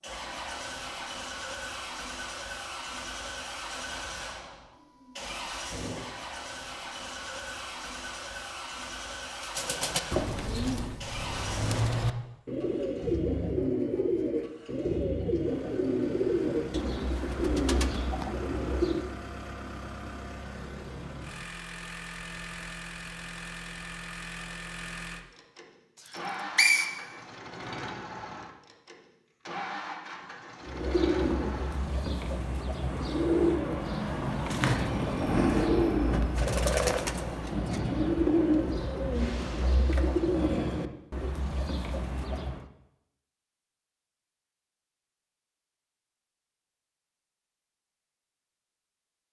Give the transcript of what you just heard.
(no speech)